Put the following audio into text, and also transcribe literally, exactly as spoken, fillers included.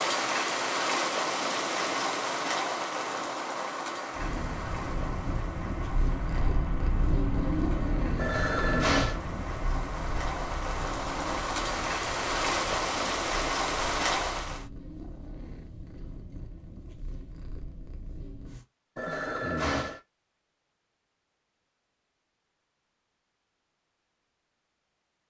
(no speech)